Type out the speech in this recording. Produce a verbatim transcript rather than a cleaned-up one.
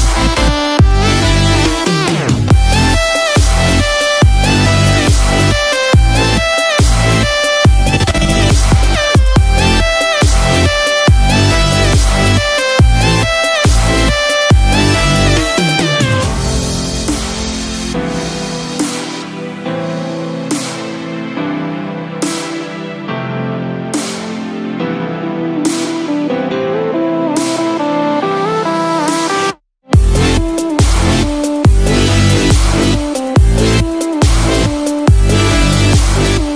(no speech)